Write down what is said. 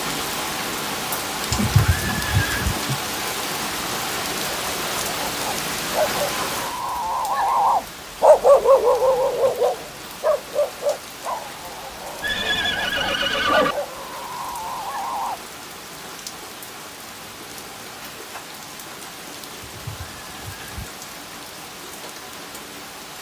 (no speech)